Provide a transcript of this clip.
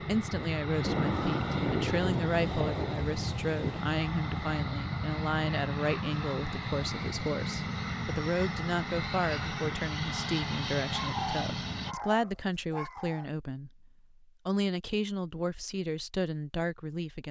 Instantly I rose to my feet, and trailing the rifle over my wrist strode, eyeing him defiantly, in a line at a right angle with the course of his horse. But the rogue did not go far before turning his steed in the direction of the tub. I was glad the country was clear and open. Only an occasional dwarf cedar stood in dark relief against